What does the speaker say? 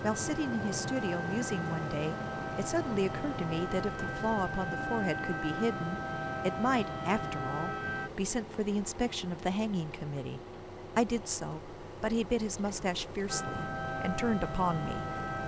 While sitting in his studio musing one day, it suddenly occurred to me that if the flaw upon the forehead could be hidden, it might, after all, be sent for the inspection of the hanging committee. I did so, but he bit his mustache fiercely and turned upon me.